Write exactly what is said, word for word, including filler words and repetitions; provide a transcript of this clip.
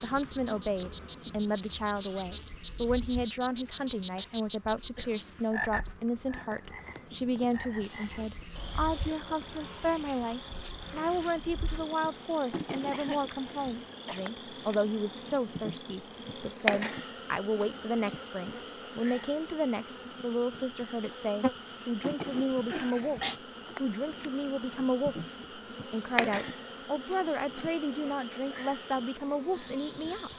The huntsman obeyed, and led the child away; but when he had drawn his hunting knife and was about to pierce Snowdrop's innocent heart, she began to weep, and said, "Ah, dear huntsman, spare my life, and I will run deep into the wild forest, and never more come home to drink," although he was so thirsty, but said, "I will wait for the next spring." When they came to the next, the little sister heard it say, "Who drinks of me will become a wolf, who drinks of me will become a wolf," and cried out, "Oh, brother, I pray thee do not drink, lest thou become a wolf and eat me up."